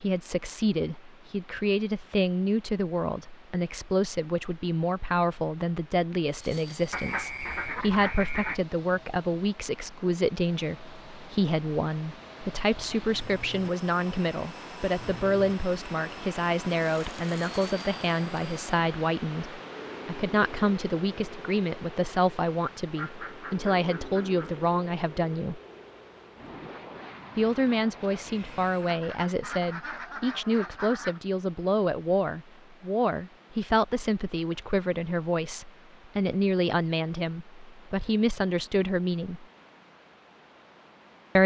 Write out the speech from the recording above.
He had succeeded. He had created a thing new to the world, an explosive which would be more powerful than the deadliest in existence. He had perfected the work of a week's exquisite danger. He had won. The typed superscription was non-committal, but at the Berlin postmark his eyes narrowed and the knuckles of the hand by his side whitened. I could not come to the weakest agreement with the self I want to be, until I had told you of the wrong I have done you. The older man's voice seemed far away as it said, "Each new explosive deals a blow at war." War? He felt the sympathy which quivered in her voice, and it nearly unmanned him. But he misunderstood her meaning.